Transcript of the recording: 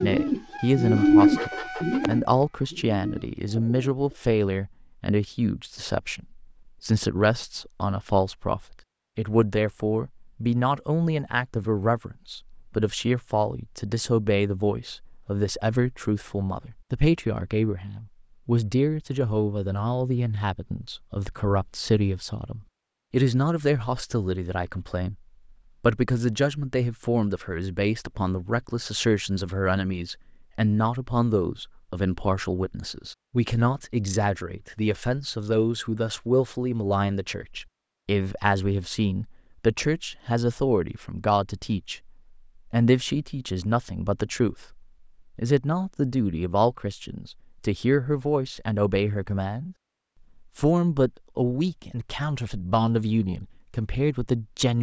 Nay, he is an impostor, and all Christianity is a miserable failure and a huge deception, since it rests on a false prophet. It would, therefore, be not only an act of irreverence, but of sheer folly to disobey the voice of this ever-truthful mother. The patriarch Abraham was dearer to Jehovah than all the inhabitants of the corrupt city of Sodom. It is not of their hostility that I complain, but because the judgment they have formed of her is based upon the reckless assertions of her enemies, and not upon those of impartial witnesses. We cannot exaggerate the offense of those who thus willfully malign the Church. If, as we have seen, the Church has authority from God to teach, and if she teaches nothing but the truth, is it not the duty of all Christians to hear her voice and obey her commands? Form but a weak and counterfeit bond of union compared with the genuine